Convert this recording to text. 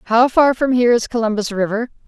How far from here is Columbus River?